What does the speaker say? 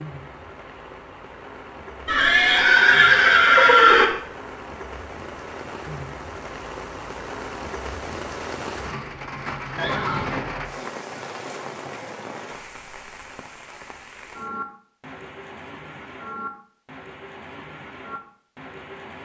(no speech)